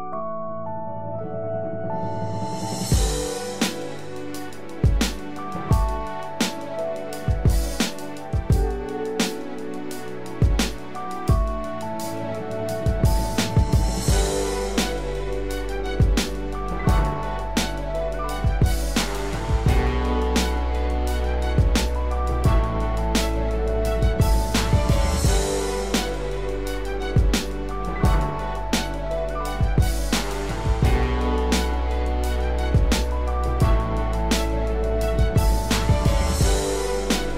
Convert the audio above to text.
(no speech)